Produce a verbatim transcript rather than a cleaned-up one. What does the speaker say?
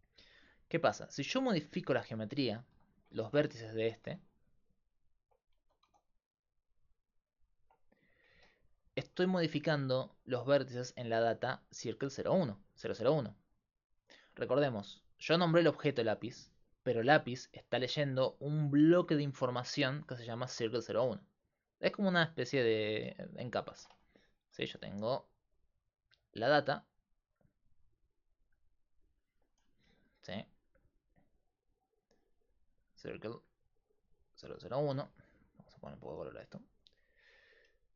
¿Qué pasa? Si yo modifico la geometría, los vértices de este, estoy modificando los vértices en la data circle cero uno, cero cero uno. Recordemos, yo nombré el objeto lápiz, pero lápiz está leyendo un bloque de información que se llama circle cero uno. Es como una especie de en capas. ¿Sí? Yo tengo la data. ¿Sí? Circle cero cero uno. Vamos a poner un poco de color a esto.